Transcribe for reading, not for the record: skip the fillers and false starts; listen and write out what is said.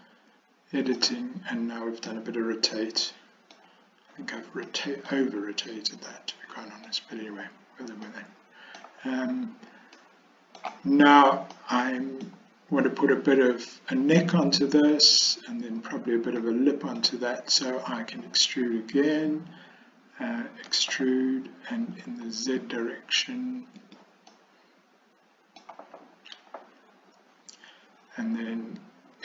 editing, and now we've done a bit of rotate. I think I've over-rotated that, to be quite honest, but anyway, we'll live with it. Now I want to put a bit of a neck onto this, and then probably a bit of a lip onto that, so I can extrude again, extrude, and in the Z direction, and then